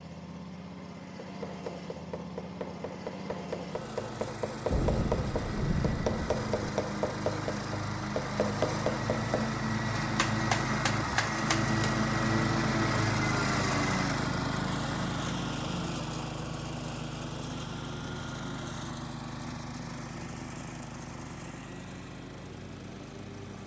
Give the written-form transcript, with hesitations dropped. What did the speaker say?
(no speech)